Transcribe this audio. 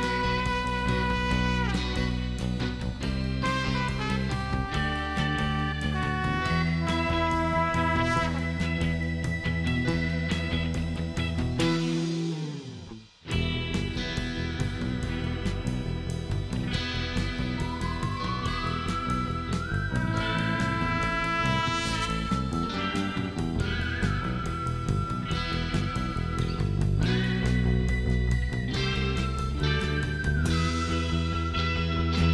(no speech)